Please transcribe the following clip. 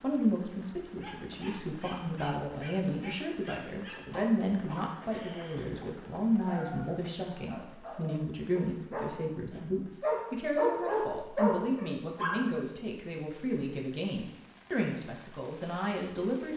One of the most conspicuous of the chiefs who fought in the battle of Miami assured the writer that the red men could not fight the warriors with long knives and leather stockings, meaning the dragoons with their sabres and boots, who carried a rifle, and believe me, what the Mingoes take they will freely give again. During the spectacle, with an eye as deliberate